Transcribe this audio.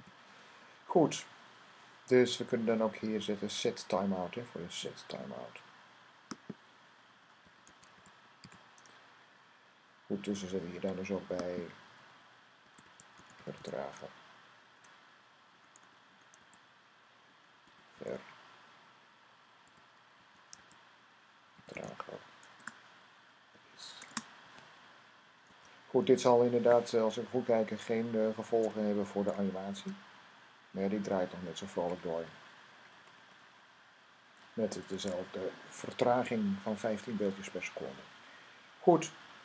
Goed. Dus we kunnen dan ook hier zetten set timeout, hè, voor je set timeout. Goed, dus we zetten hier dan dus ook bij vertragen. Goed, dit zal inderdaad, als we goed kijken, geen gevolgen hebben voor de animatie. Maar die draait nog net zo vrolijk door. Met dezelfde vertraging van 15 beeldjes per seconde. Goed.